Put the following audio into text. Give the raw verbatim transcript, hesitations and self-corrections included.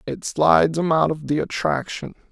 It slides him out of the attraction.